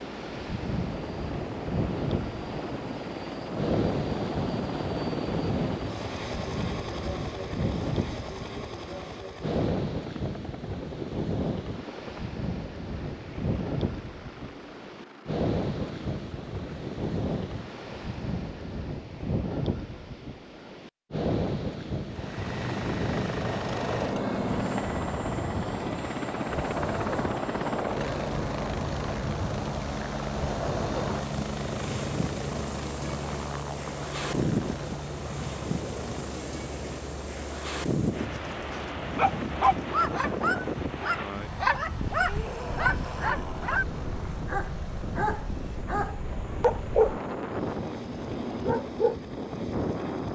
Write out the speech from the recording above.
Right.